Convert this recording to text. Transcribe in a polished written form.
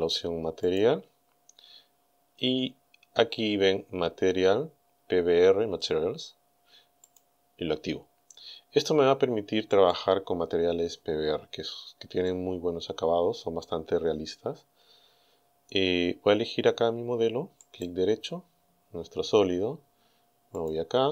la opción material. Y aquí ven material, PBR, materials, y lo activo. Esto me va a permitir trabajar con materiales PBR, que tienen muy buenos acabados, son bastante realistas. Voy a elegir acá mi modelo, clic derecho, nuestro sólido, me voy acá,